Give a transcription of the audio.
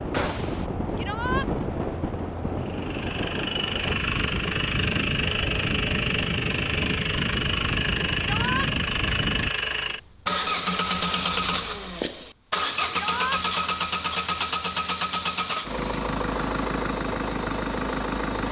Get off! Get off! Get off!